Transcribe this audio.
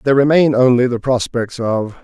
There remain only the prospects of